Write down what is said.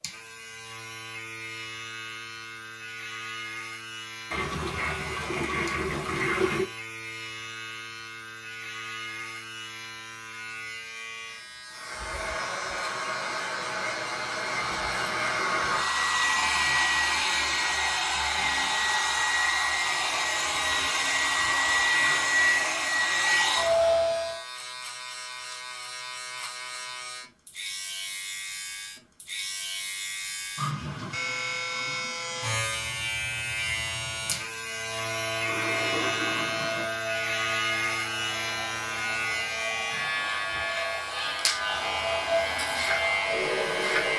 (no speech)